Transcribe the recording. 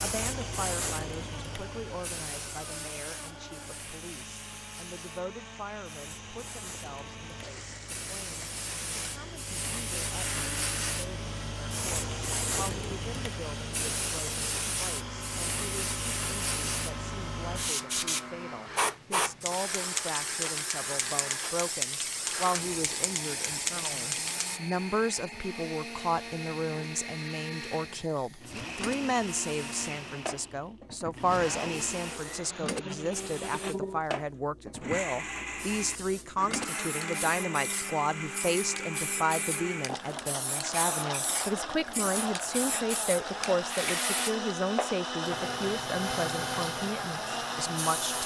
A band of firefighters was quickly organized by the mayor and chief of police, and the devoted firemen put themselves in the face of the flames, determined to do their utmost to save their corpse. While he was in the building, the explosion took place, and he received injuries that seemed likely to prove fatal, his skull being fractured and several bones broken, while he was injured internally. Numbers of people were caught in the ruins and maimed or killed. 3 men saved San Francisco. So far as any San Francisco existed after the fire had worked its will, these 3 constituting the dynamite squad who faced and defied the demon at Van Ness Avenue. But his quick mind had soon traced out the course that would secure his own safety with the fewest unpleasant concomitants. As much